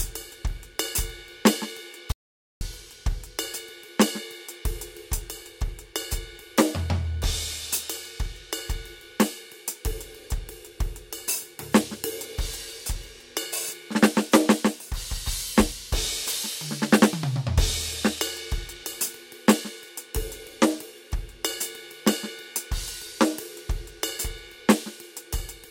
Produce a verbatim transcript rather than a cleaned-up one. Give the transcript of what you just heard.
(no speech)